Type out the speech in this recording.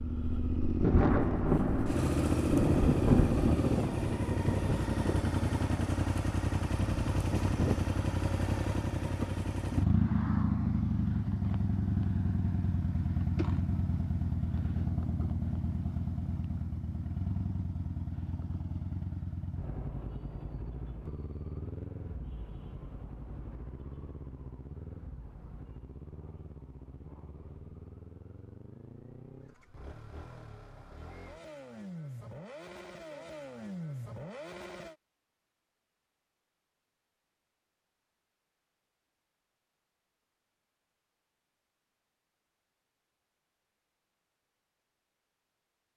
(no speech)